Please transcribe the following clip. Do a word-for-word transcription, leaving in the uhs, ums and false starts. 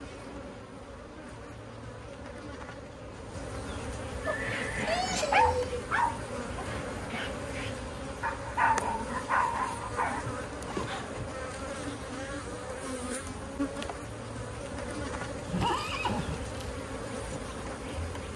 (no speech)